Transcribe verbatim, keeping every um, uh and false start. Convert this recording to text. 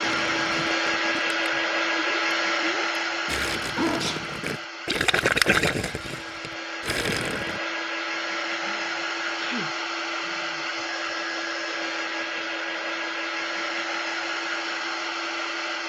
(no speech)